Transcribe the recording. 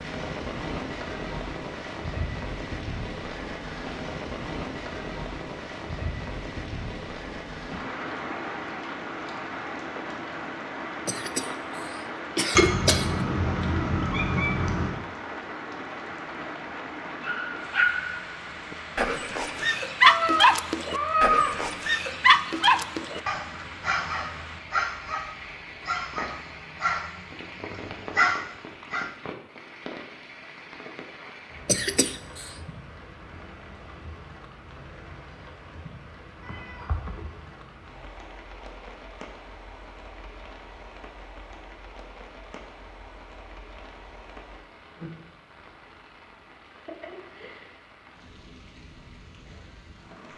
(no speech)